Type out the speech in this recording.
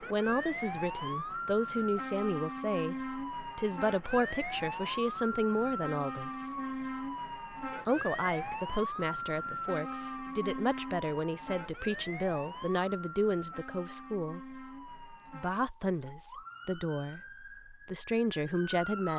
When all this is written, those who knew Sammy will say, "'Tis but a poor picture, for she is something more than all this." Uncle Ike, the postmaster at the Forks, did it much better when he said to Preachin' Bill, the night of the doin's at the Cove School, "Bah thundas!" the door, the stranger whom Jed had met